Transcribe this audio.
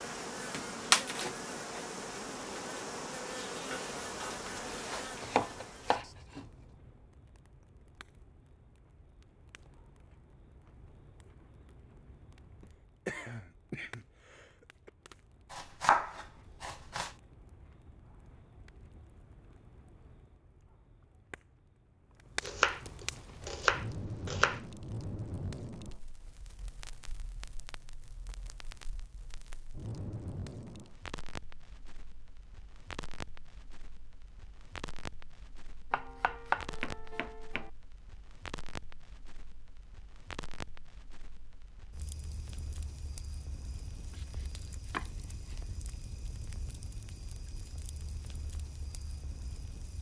(no speech)